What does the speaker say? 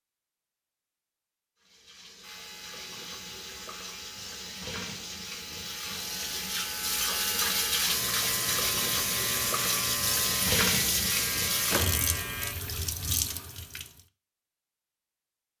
(no speech)